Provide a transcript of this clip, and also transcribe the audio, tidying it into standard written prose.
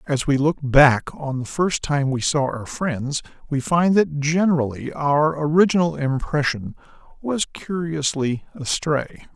As we look back on the first time we saw our friends, we find that generally our original impression was curiously astray.